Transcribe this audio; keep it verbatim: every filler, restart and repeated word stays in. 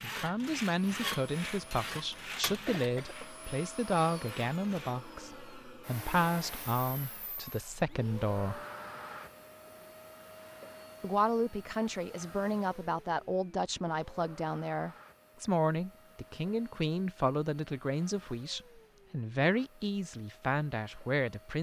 Found as many as he could into his pocket, shut the lid, placed the dog again on the box, and passed on to the second door. The Guadalupe country is burning up about that old Dutchman I plugged down there. Next morning, the king and queen followed the little grains of wheat, and very easily found out where the prince